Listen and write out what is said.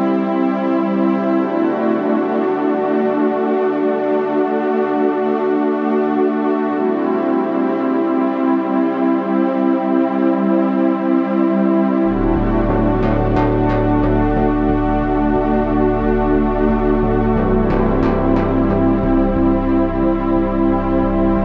(no speech)